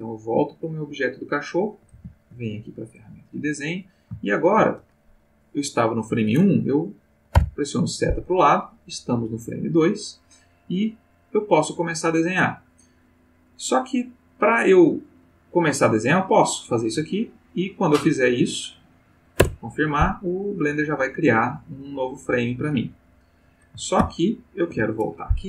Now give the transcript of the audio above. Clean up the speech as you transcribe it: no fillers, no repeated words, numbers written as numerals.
Então eu volto para o meu objeto do cachorro, venho aqui para a ferramenta de desenho, e agora eu estava no frame 1, eu pressiono seta para o lado, estamos no frame 2, e eu posso começar a desenhar. Só que para eu começar a desenhar, eu posso fazer isso aqui, e quando eu fizer isso, confirmar, o Blender já vai criar um novo frame para mim. Só que eu quero voltar aqui